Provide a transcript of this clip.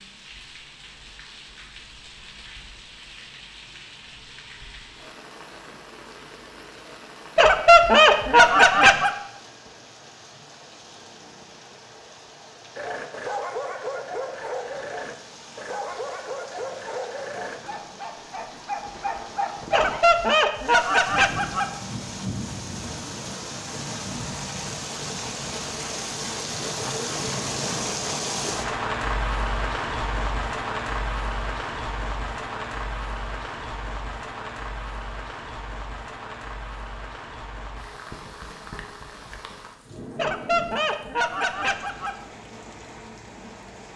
(no speech)